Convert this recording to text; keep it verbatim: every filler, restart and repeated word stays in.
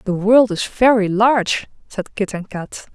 The world is very large, said Kit and Kat.